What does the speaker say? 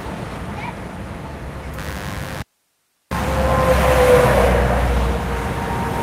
(no speech)